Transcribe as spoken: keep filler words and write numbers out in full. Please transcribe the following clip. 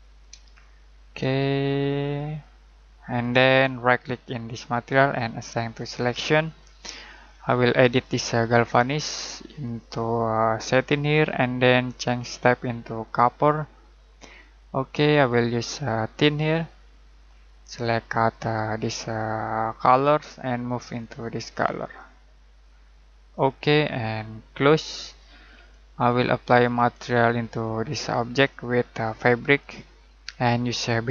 Okay, and then right click in this material and assign to selection. I will edit this uh, galvanize into uh, satin here and then change type into copper. Okay, I will use uh, tin here. Select out uh, these uh, colors and move into this color. Okay, and close. I will apply material into this object with uh, fabric and use uh,